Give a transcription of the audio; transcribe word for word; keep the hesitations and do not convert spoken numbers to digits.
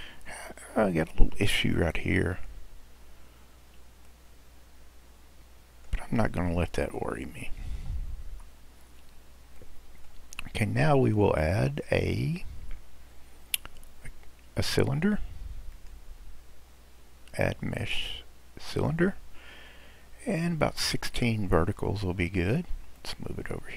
I got a little issue right here, but I'm not going to let that worry me. Okay, now we will add a a cylinder. Add mesh cylinder, and about sixteen verticals will be good. Let's move it over